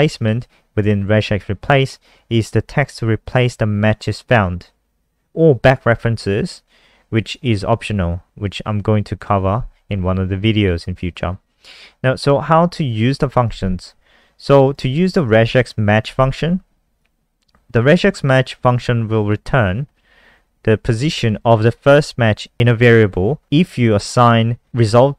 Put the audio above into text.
replacement within regex replace is the text to replace the matches found, or back references, which is optional, which I'm going to cover in one of the videos in future. Now, so how to use the functions. So to use the regex match function, the regex match function will return the position of the first match in a variable if you assign result